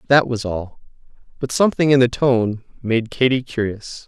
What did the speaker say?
That was all. But something in the tone made Katie curious.